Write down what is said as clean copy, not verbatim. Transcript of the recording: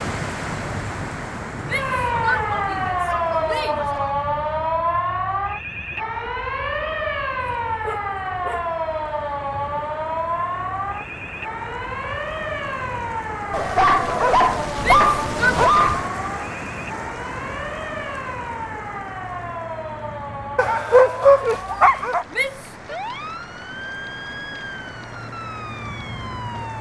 (no speech)